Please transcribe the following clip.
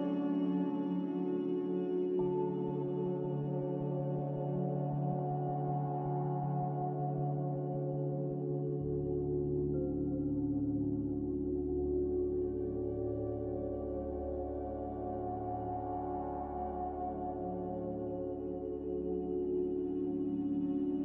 (no speech)